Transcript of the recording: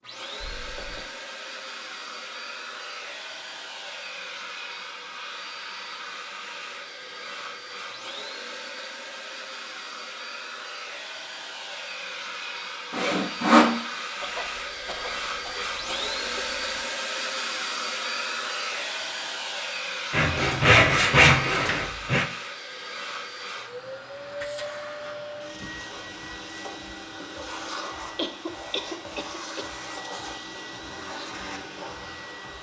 (no speech)